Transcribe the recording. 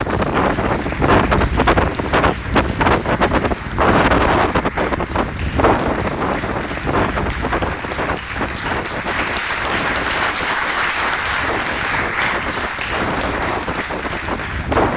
(no speech)